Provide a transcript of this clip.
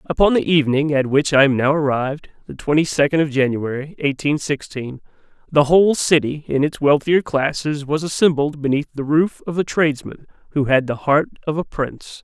Upon the evening at which I am now arrived, the 22nd of January, 1816, the whole city, in its wealthier classes, was assembled beneath the roof of a tradesman who had the heart of a prince.